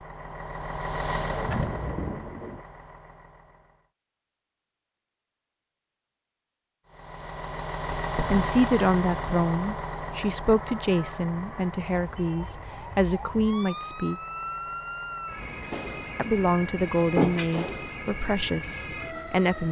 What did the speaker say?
And seated on that throne, she spoke to Jason and to Heracles as a queen might speak. That belonged to the Golden Maid were precious, and Epaminondas